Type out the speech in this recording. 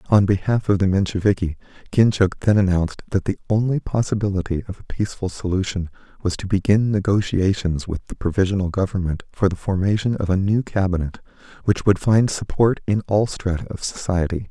On behalf of the Mensheviki, Kinchuk then announced that the only possibility of a peaceful solution was to begin negotiations with the provisional government for the formation of a new cabinet, which would find support in all strata of society.